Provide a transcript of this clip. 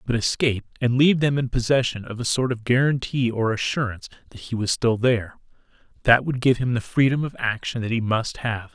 but escape and leave them in possession of a sort of guarantee or assurance that he was still there. That would give him the freedom of action that he must have.